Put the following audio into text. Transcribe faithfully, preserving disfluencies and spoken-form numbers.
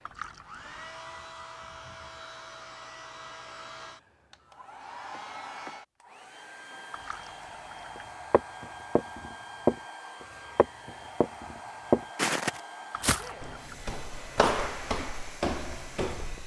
(no speech)